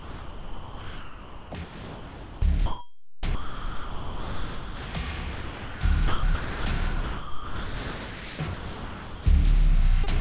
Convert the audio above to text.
(no speech)